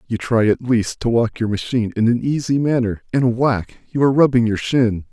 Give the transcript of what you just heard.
You try at least to walk your machine in an easy manner, and whack, you are rubbing your shin.